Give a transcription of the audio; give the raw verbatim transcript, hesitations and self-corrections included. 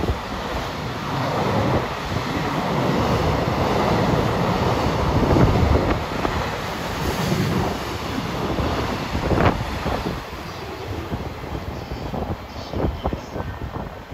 (no speech)